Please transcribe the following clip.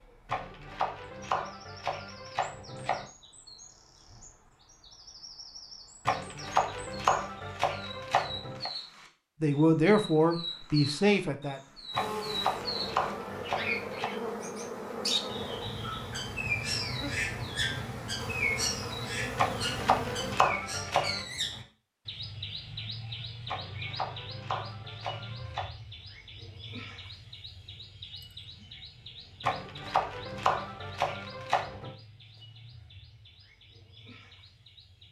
They would therefore be safe at that.